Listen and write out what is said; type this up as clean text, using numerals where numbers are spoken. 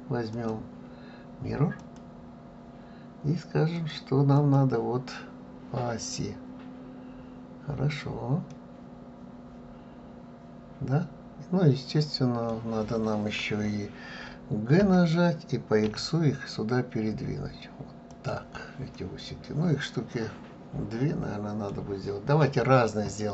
Возьмем Mirror и скажем, что нам надо вот по оси. Хорошо. Да? Ну, естественно, надо нам еще и G нажать и по X их сюда передвинуть. Вот так, эти усики. Ну, их штуки 2, наверное, надо будет сделать. Давайте разные сделаем.